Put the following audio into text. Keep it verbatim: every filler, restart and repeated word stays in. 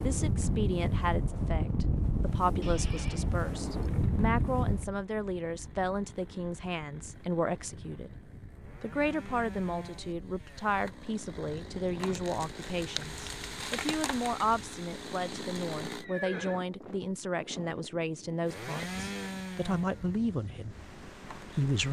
This expedient had its effect. The populace was dispersed. Mackerel and some of their leaders fell into the king's hands and were executed. The greater part of the multitude retired peaceably to their usual occupations. A few of the more obstinate fled to the north, where they joined the insurrection that was raised in those parts. That I might believe on him, he was